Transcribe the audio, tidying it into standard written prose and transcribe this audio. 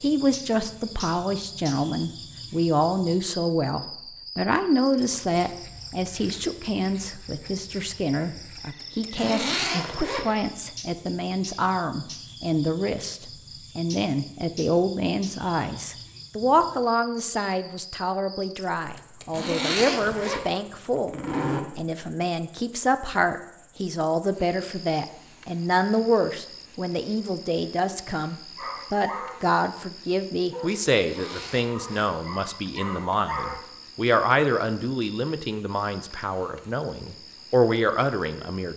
He was just the polished gentleman we all knew so well, but I noticed that, as he shook hands with Mr. Skinner, he cast a quick glance at the man's arm and the wrist, and then at the old man's eyes. The walk along the side was tolerably dry, although the river was bank full, and if a man keeps up heart, he's all the better for that, and none the worse when the evil day does come. But God forgive me. We say that the things known must be in the mind. We are either unduly limiting the mind's power of knowing, or we are uttering a mere